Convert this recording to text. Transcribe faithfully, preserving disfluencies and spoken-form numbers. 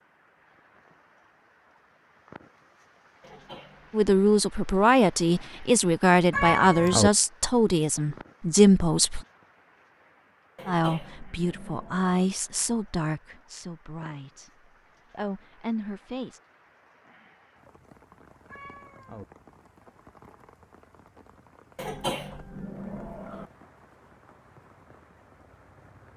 With the rules of propriety is regarded by others oh. as toadyism. Dimples. Beautiful eyes, so dark, so bright. Oh, and her face. Oh.